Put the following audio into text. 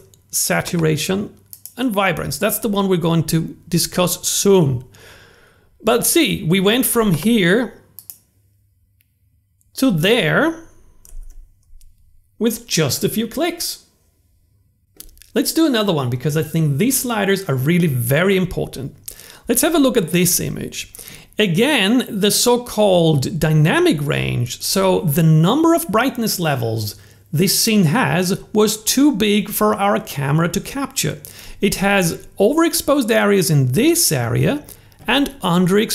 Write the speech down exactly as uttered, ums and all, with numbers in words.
saturation and vibrance. That's the one we're going to discuss soon. But see, we went from here to there with just a few clicks. Let's do another one because I think these sliders are really very important. Let's have a look at this image. Again, the so-called dynamic range, so the number of brightness levels this scene has was too big for our camera to capture. It has overexposed areas in this area and underexposed